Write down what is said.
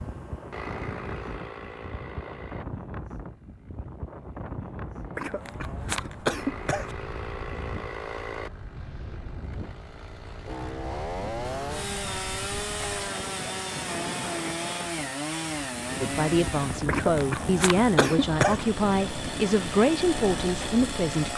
By the advancing foe, Louisiana, which I occupy, is of great importance in the present